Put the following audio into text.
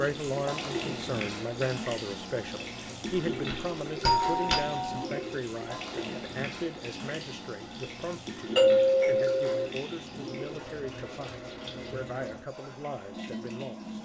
great alarm and concern, my grandfather especially. He had been prominent in putting down some factory riots and had acted as magistrate with promptitude and had given orders to the military to fight, whereby a couple of lives had been lost.